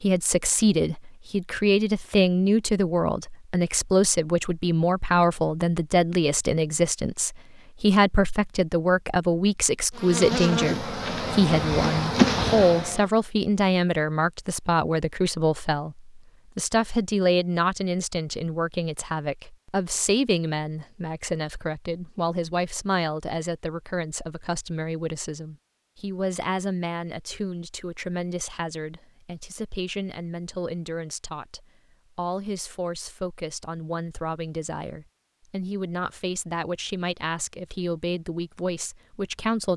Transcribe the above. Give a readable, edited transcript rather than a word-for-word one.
He had succeeded. He had created a thing new to the world, an explosive which would be more powerful than the deadliest in existence. He had perfected the work of a week's exquisite danger. He had won. A hole several feet in diameter marked the spot where the crucible fell. The stuff had delayed not an instant in working its havoc. "Of saving men," Maxineff corrected, while his wife smiled as at the recurrence of a customary witticism. He was as a man attuned to a tremendous hazard, anticipation and mental endurance taut, all his force focused on one throbbing desire. And he would not face that which she might ask if he obeyed the weak voice which counseled